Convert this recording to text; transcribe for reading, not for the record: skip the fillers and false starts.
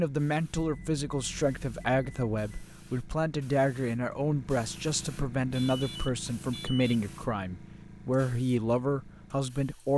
of the mental or physical strength of Agatha Webb would plant a dagger in her own breast just to prevent another person from committing a crime, whether he love her, husband, or